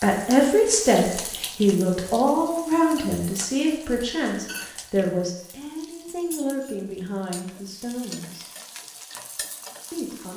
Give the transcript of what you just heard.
At every step he looked all around him to see if perchance there was anything lurking behind the stones.